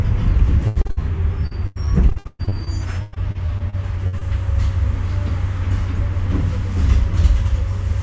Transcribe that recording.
(no speech)